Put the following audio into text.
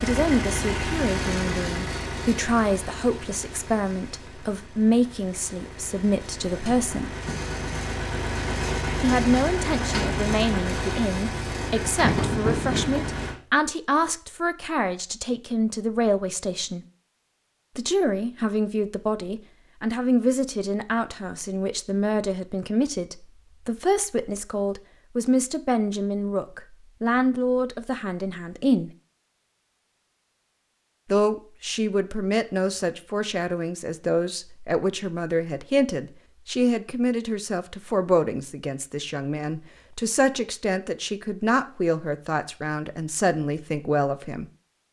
It is only the superior human being who tries the hopeless experiment of making sleep submit to the person. He had no intention of remaining at the inn, except for refreshment, and he asked for a carriage to take him to the railway station. The jury, having viewed the body, and having visited an outhouse in which the murder had been committed, the first witness called was Mr. Benjamin Rook, landlord of the Hand in Hand Inn. Though she would permit no such foreshadowings as those at which her mother had hinted, she had committed herself to forebodings against this young man, to such extent that she could not wheel her thoughts round and suddenly think well of him.